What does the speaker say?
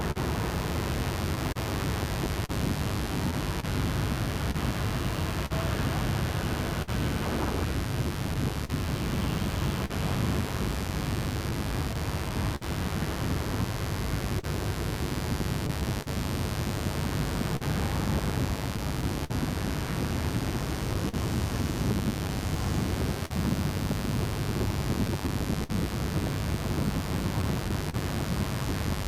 (no speech)